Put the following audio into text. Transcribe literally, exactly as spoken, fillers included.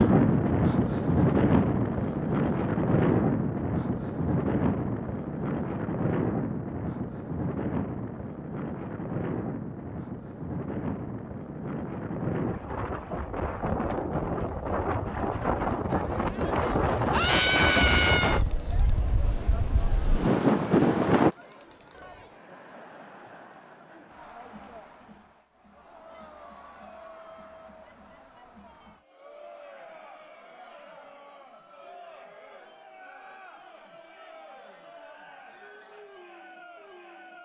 (no speech)